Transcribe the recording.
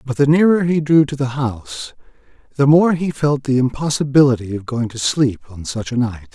But the nearer he drew to the house, the more he felt the impossibility of going to sleep on such a night.